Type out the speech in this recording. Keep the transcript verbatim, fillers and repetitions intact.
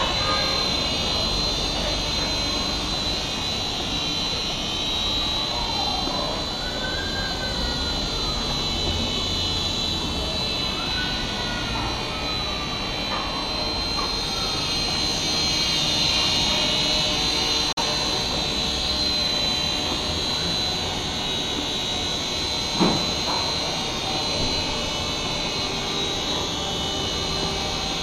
(no speech)